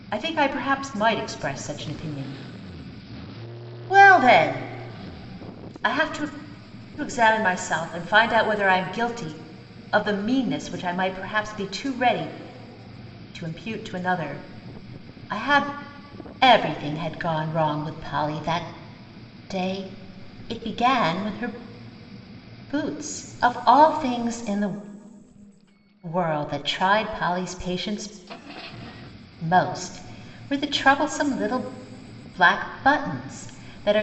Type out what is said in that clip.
I think I perhaps might express such an opinion. Well then, I have to examine myself and find out whether I am guilty of the meanness which I might perhaps be too ready to impute to another. Everything had gone wrong with Polly that day. It began with her boots. Of all things in the world that tried Polly's patience most were the troublesome little black buttons